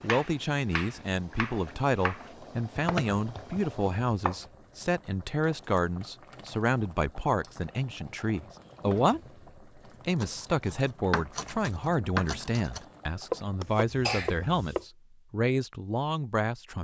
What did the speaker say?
wealthy Chinese and people of title, and family-owned beautiful houses set in terraced gardens surrounded by parks and ancient trees. A what? Amos stuck his head forward, trying hard to understand. Masks on the visors of their helmets raised long brass trumpets.